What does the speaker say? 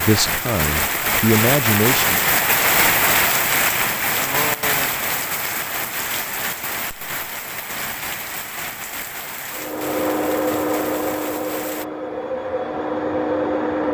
This time, the imagination.